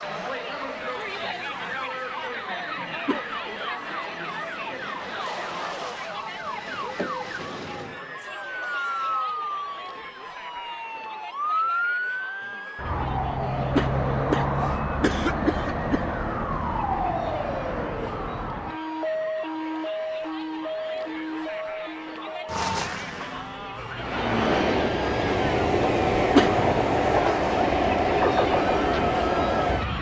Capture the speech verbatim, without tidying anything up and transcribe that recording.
(no speech)